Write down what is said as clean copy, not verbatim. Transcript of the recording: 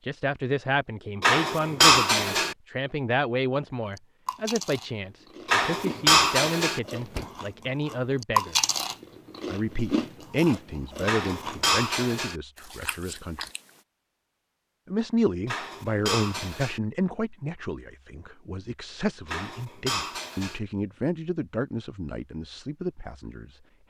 Just after this happened came Hayquan Grizzlebeard, tramping that way once more, as if by chance, and took his seat down in the kitchen like any other beggar. I repeat, anything's better than to venture into this treacherous country. Miss Neely, by her own confession, and quite naturally, I think, was excessively indignant, who, taking advantage of the darkness of night and the sleep of the passengers,